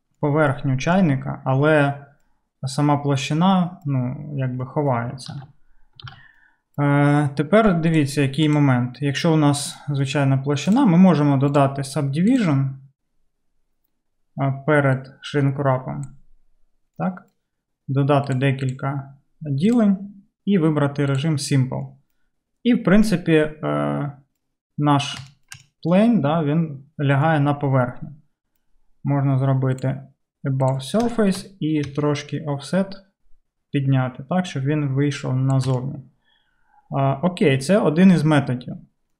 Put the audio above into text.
поверхню чайника, але сама площина, ну, якби ховається. Тепер дивіться, який момент. Якщо у нас звичайна площина, ми можемо додати Subdivision перед shrink-wrap. Так? Додати декілька ділень і вибрати режим Simple. І, в принципі, наш plane, да, він лягає на поверхню. Можна зробити Above Surface і трошки Offset підняти, так, щоб він вийшов назовні. Окей, це один із методів.